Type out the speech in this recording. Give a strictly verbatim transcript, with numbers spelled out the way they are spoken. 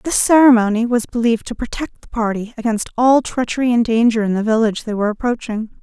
This ceremony was believed to protect the party against all treachery and danger in the village they were approaching.